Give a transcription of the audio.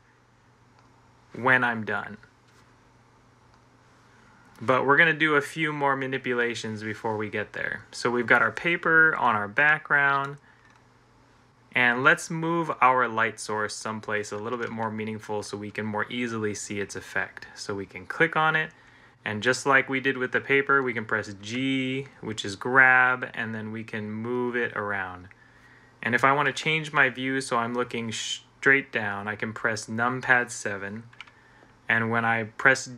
when I'm done. But we're going to do a few more manipulations before we get there. So we've got our paper on our background. And let's move our light source someplace a little bit more meaningful so we can more easily see its effect. So we can click on it, and just like we did with the paper, we can press G, which is grab, and then we can move it around. And if I want to change my view so I'm looking straight down, I can press numpad 7. And when I press